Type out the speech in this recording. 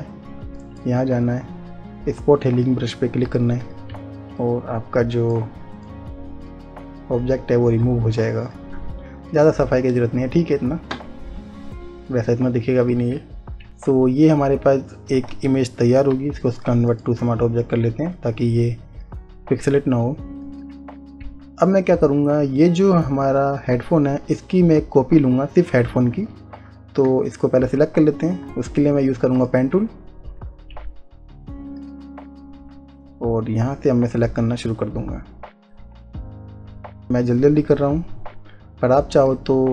यहाँ जाना है, स्पॉट हीलिंग ब्रश पे क्लिक करना है और आपका जो ऑब्जेक्ट है वो रिमूव हो जाएगा। ज़्यादा सफाई की ज़रूरत नहीं है, ठीक है, इतना वैसा इतना दिखेगा भी नहीं है। सो ये हमारे पास एक इमेज तैयार होगी, इसको कन्वर्ट टू स्मार्ट ऑब्जेक्ट कर लेते हैं ताकि ये पिक्सेलेट ना हो। अब मैं क्या करूँगा, ये जो हमारा हेडफोन है इसकी मैं कॉपी लूँगा, सिर्फ हेडफोन की। तो इसको पहले सिलेक्ट कर लेते हैं, उसके लिए मैं यूज़ करूँगा पेन टूल और यहाँ से अब मैं सिलेक्ट करना शुरू कर दूँगा। मैं जल्दी जल्दी कर रहा हूँ, पर आप चाहो तो